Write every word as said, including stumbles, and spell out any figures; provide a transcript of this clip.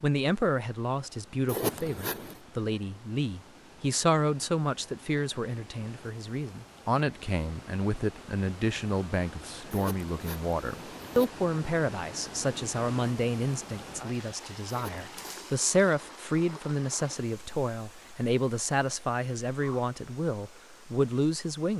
When the emperor had lost his beautiful favorite, the lady Li, he sorrowed so much that fears were entertained for his reason. On it came, and with it an additional bank of stormy-looking water. Silkworm paradise, such as our mundane instincts lead us to desire. The seraph, freed from the necessity of toil, and able to satisfy his every want at will, would lose his wings.